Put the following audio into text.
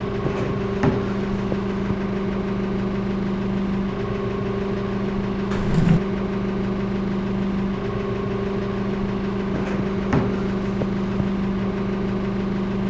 (no speech)